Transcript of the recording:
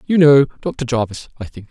You know, Dr. Jarvis, I think.